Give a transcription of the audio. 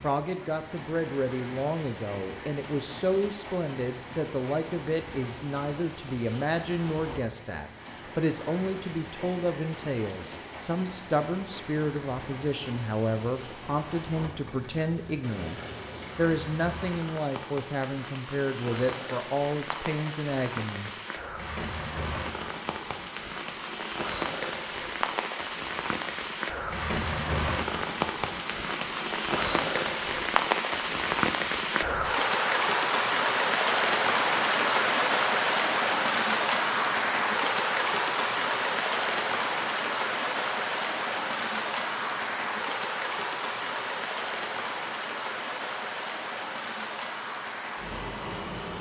Frogget got the bread ready long ago, and it was so splendid that the like of it is neither to be imagined nor guessed at, but is only to be told of in tales. Some stubborn spirit of opposition, however, prompted him to pretend ignorance. There is nothing in life worth having compared with it for all its pains and agonies.